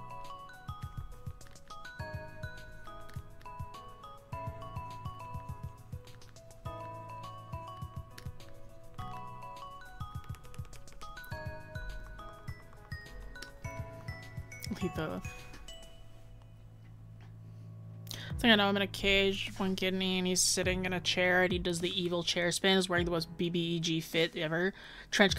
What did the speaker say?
I think I know him in a cage, one kidney, and he's sitting in a chair and he does the evil chair spin. He's wearing the most BBEG fit ever. Trench